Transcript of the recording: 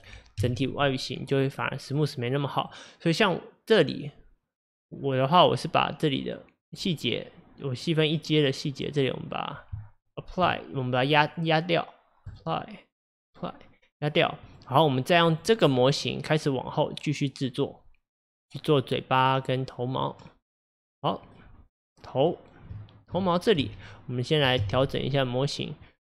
整体外形就会反而 smooth 没那么好。所以像这里我的话，我是把这里的细节，我细分一阶的细节，这里我们把 apply， 我们把它压掉 ，apply 压掉，然后我们再用这个模型开始往后继续制作，去做嘴巴跟头毛。好，头毛这里，我们先来调整一下模型。